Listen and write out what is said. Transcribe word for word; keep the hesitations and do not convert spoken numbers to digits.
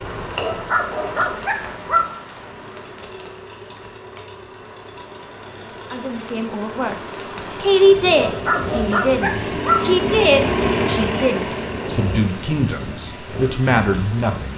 I don't see him or it works. Katie did. Katie didn't. She did. She didn't. Subdued kingdoms, which mattered nothing